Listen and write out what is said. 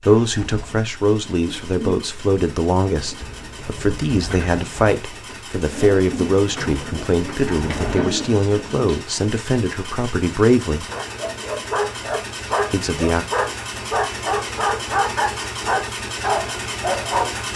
Those who took fresh rose leaves for their boats floated the longest, but for these they had to fight, for the fairy of the rose tree complained bitterly that they were stealing her clothes and defended her property bravely. Kids of the Aqua.